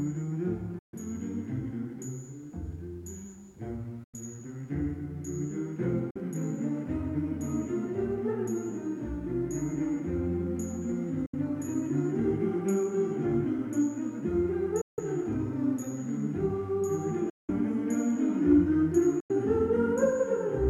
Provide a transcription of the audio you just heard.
(no speech)